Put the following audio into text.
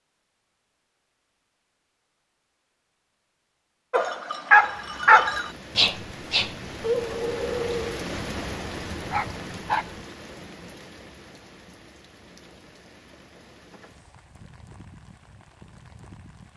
(no speech)